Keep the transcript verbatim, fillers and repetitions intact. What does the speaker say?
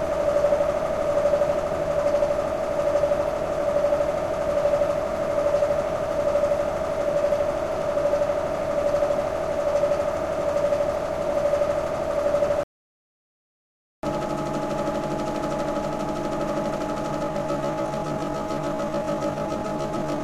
(no speech)